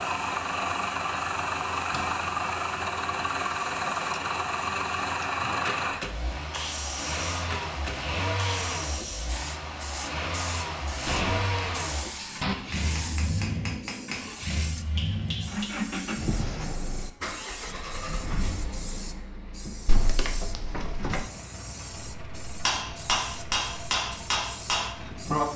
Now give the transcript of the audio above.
Bro,